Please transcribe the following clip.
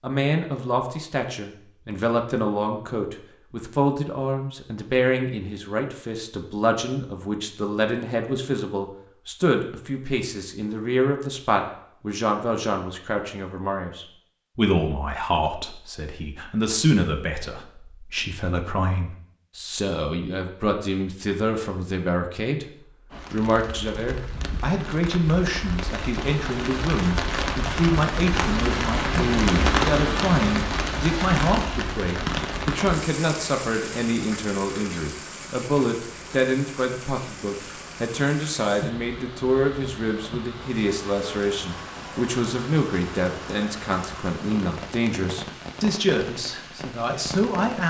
A man of lofty stature, enveloped in a long coat, with folded arms, and bearing in his right fist a bludgeon of which the leaden head was visible, stood a few paces in the rear of the spot where Jean Valjean was crouching over Marius. "With all my heart," said he, "and the sooner the better." She fell a crying. "So you have brought him thither from the barricade?" remarked Javert. "I had great emotions at his entering the room, and threw my apron over my head. He fell a crying, as if my heart would break." The trunk had not suffered any internal injury. A bullet, deadened by the pocketbook, had turned aside and made the tour of his ribs with a hideous laceration, which was of no great depth, and consequently not dangerous. "'Tis Jones," said I, "so I